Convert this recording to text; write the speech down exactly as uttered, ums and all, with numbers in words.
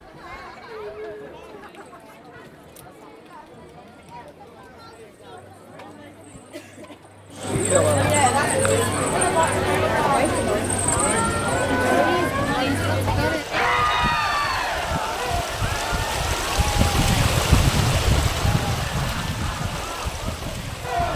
(no speech)